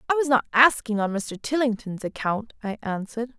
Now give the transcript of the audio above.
"I was not asking on Mr. Tillington's account," I answered.